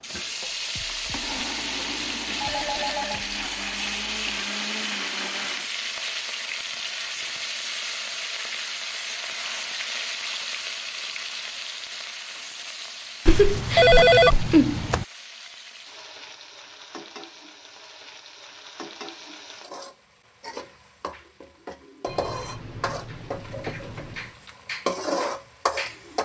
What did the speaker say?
(no speech)